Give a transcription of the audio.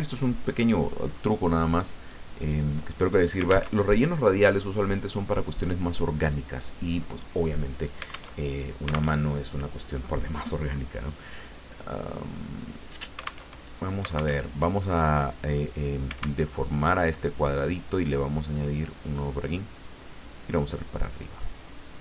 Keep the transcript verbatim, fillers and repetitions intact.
Esto es un pequeño truco nada más, eh, que espero que les sirva. Los rellenos radiales usualmente son para cuestiones más orgánicas y pues obviamente eh, una mano es una cuestión por demás orgánica, ¿no? Um, vamos a ver, vamos a eh, eh, deformar a este cuadradito y le vamos a añadir uno por aquí y lo vamos a hacer para arriba.